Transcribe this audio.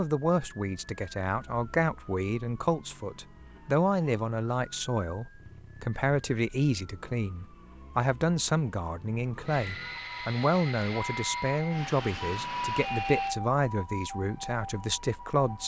of the worst weeds to get out are goutweed and coltsfoot. Though I live on a light soil, comparatively easy to clean, I have done some gardening in clay, and well know what a despairing job it is to get the bits of either of these roots out of the stiff clods.